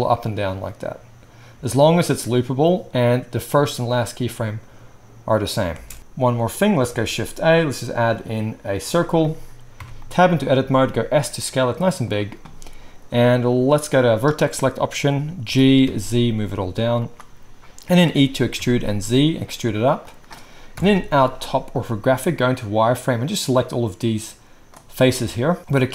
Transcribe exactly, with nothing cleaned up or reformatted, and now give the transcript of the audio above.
up and down like that, as long as it's loopable and the first and last keyframe are the same. One more thing, let's go Shift A, let's just add in a circle, tab into edit mode, go S to scale it nice and big, and let's go to vertex select option, G, Z, move it all down, and then E to extrude and Z, extrude it up. And then our top orthographic, go into wireframe and just select all of these faces here. But a